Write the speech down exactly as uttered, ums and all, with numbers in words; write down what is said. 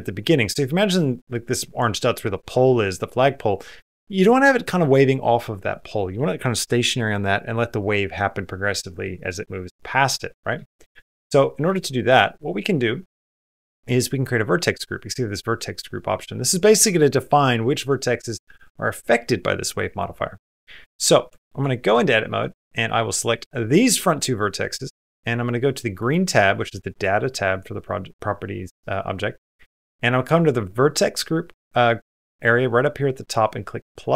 at the beginning. So if you imagine like this orange dot's where the pole is, the flagpole, you don't want to have it kind of waving off of that pole. You want it kind of stationary on that and let the wave happen progressively as it moves past it, right? So in order to do that, what we can do is we can create a vertex group. You see this vertex group option. This is basically going to define which vertexes are affected by this wave modifier. So I'm going to go into edit mode and I will select these front two vertexes. And I'm going to go to the green tab, which is the data tab for the project properties uh, object. And I'll come to the vertex group uh, area right up here at the top and click plus.